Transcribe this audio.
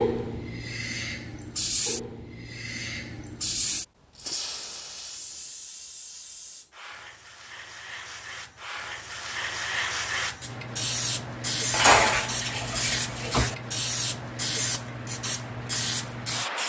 (no speech)